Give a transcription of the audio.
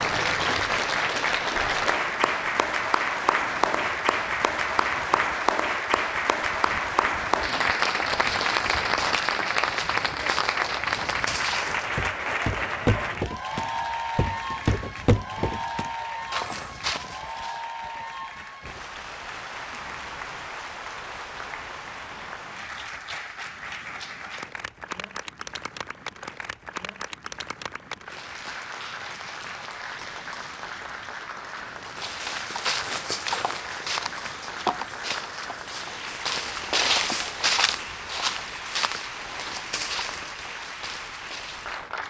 (no speech)